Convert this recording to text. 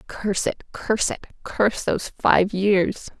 Curse it, curse it, curse those 5 years.